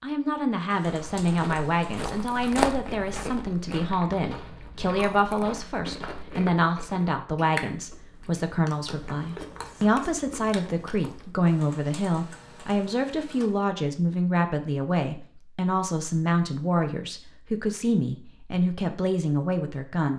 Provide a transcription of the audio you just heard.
I am not in the habit of sending out my wagons until I know that there is something to be hauled in. Kill your buffaloes first, and then I'll send out the wagons, was the colonel's reply. On the opposite side of the creek, going over the hill, I observed a few lodges moving rapidly away, and also some mounted warriors, who could see me, and who kept blazing away with their guns.